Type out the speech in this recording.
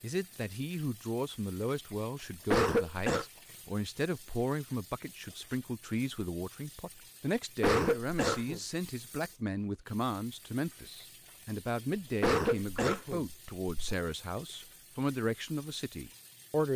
Is it that he who draws from the lowest well should go to the highest? Or instead of pouring from a bucket should sprinkle trees with a watering pot? The next day Ramesses sent his black men with commands to Memphis, and about midday came a great boat towards Sarah's house from a direction of the city.